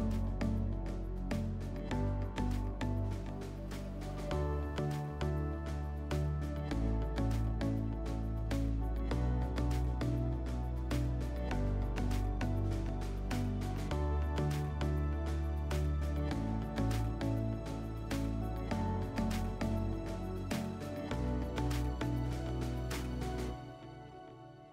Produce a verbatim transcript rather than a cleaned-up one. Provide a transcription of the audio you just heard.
(no speech)